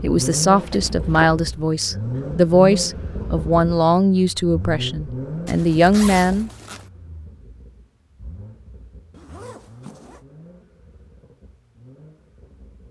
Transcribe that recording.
It was the softest of mildest voice, the voice of one long used to oppression. And the young man